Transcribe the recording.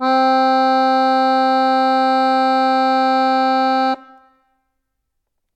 (no speech)